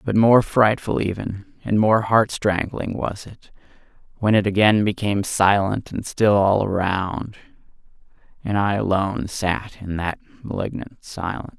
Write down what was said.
But more frightful even, and more heart-strangling was it, when it again became silent and still all around, and I alone sat in that malignant silence.